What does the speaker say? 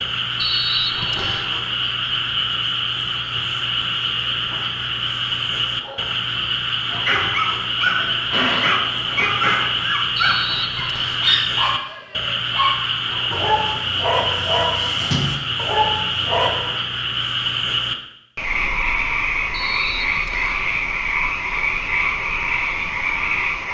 (no speech)